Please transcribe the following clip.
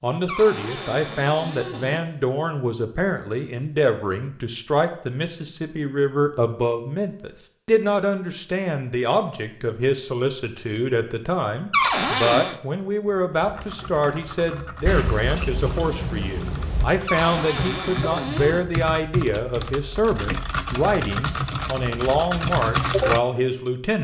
On the 30th I found that Van Dorn was apparently endeavoring to strike the Mississippi River above Memphis. I did not understand the object of his solicitude at the time, but when we were about to start he said, "There, Grant, is a horse for you." I found that he could not bear the idea of his servant riding on a long march while his lieutenant